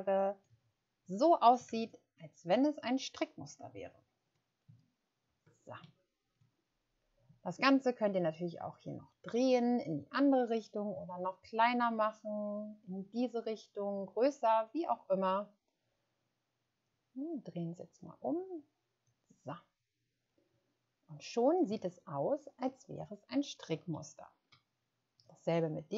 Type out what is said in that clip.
so aussieht, als wenn es ein Strickmuster wäre. So. Das Ganze könnt ihr natürlich auch hier noch drehen in die andere Richtung oder noch kleiner machen, in diese Richtung, größer, wie auch immer. Drehen es jetzt mal um. So. Und schon sieht es aus, als wäre es ein Strickmuster. Dasselbe mit dem.